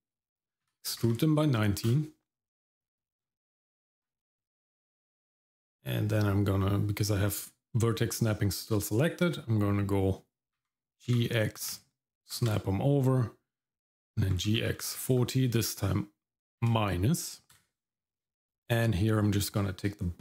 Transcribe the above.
Exclude them by 19. And then I'm gonna, because I have vertex snapping still selected, I'm gonna go GX, snap them over, and then GX 40, this time minus. And here I'm just gonna take the